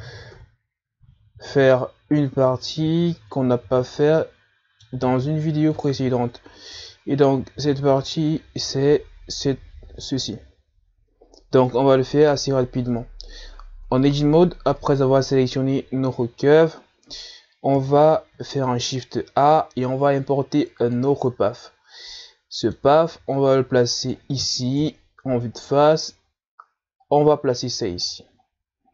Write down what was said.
faire une partie qu'on n'a pas fait dans une vidéo précédente. Et donc cette partie c'est ceci. Donc on va le faire assez rapidement. En Edit Mode, après avoir sélectionné notre curve, on va faire un Shift A et on va importer un autre path. Ce path, on va le placer ici en vue de face. On va placer ça ici.